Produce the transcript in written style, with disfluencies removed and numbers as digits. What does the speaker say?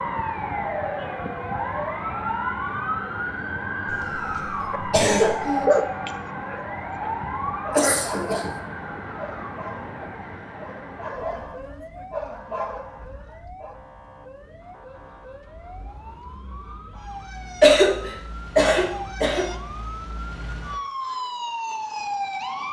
(no speech)